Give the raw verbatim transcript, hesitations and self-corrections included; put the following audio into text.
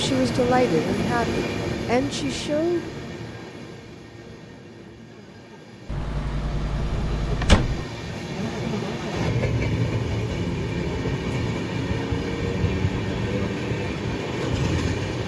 She was delighted and happy, and she showed